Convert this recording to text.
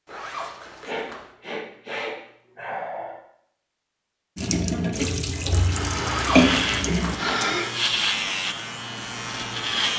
(no speech)